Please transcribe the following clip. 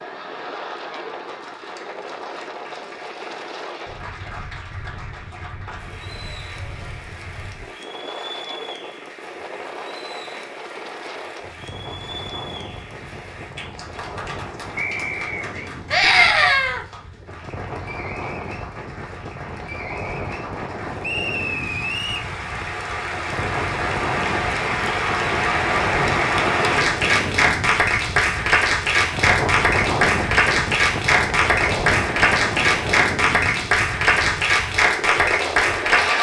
(no speech)